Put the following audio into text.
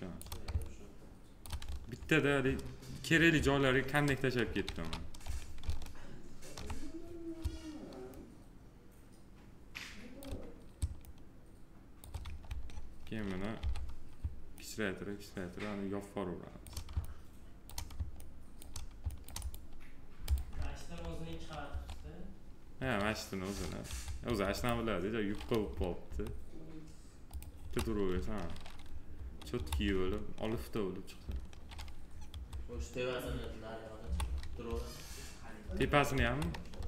Bittada kerakli joylarga qanday tashlab ketdim. Keyin mana kichraytirib ani yopib yuboramiz. Mashinani o'zini chiqaribdi. Ha, mashinani o'zini. O'zi ashna biladi, yupqa bo'lib qolibdi. Tuturuga, ha. Chotki bo'lib, olifta bo'lib chiqdi. O'sha tepasini tepasini ham